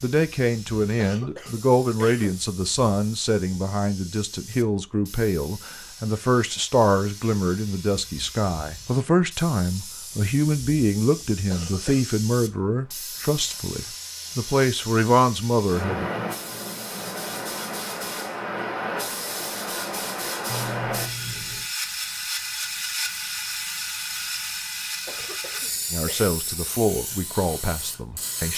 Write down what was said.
The day came to an end. The golden radiance of the sun setting behind the distant hills grew pale, and the first stars glimmered in the dusky sky. For the first time, a human being looked at him, the thief and murderer, trustfully. The place where Ivan's mother had... ourselves to the floor, we crawled past them.